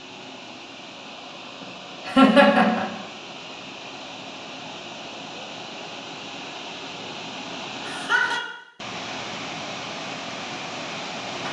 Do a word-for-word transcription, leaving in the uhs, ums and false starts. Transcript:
(no speech)